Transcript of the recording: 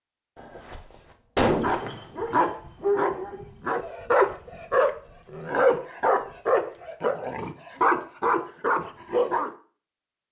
(no speech)